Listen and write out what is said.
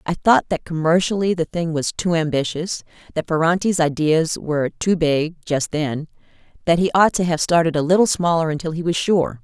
I thought that commercially the thing was too ambitious, that Ferrante's ideas were too big just then, that he ought to have started a little smaller until he was sure.